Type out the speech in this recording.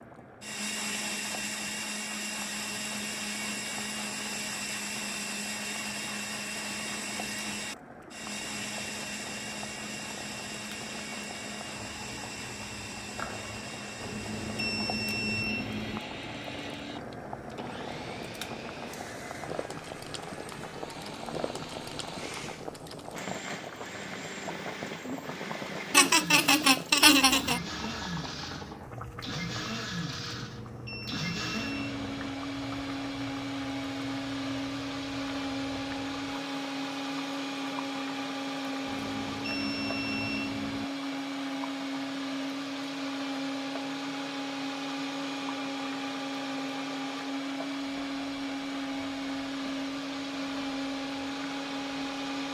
(no speech)